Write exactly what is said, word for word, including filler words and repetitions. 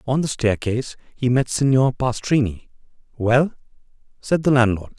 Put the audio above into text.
On the staircase, he met Signor Pastrini. "Well?" said the landlord.